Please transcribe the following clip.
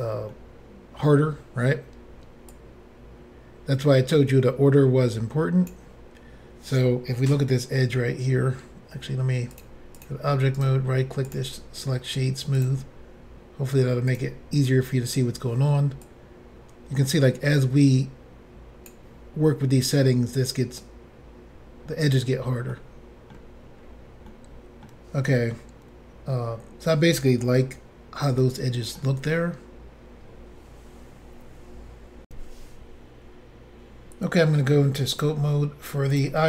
harder, right? That's why I told you the order was important. So if we look at this edge right here, actually let me go to object mode, right click this, select shade smooth. Hopefully that'll make it easier for you to see what's going on. You can see like as we work with these settings, the edges get harder. Okay, so I basically like how those edges look there. Okay, I'm going to go into scope mode for the eye.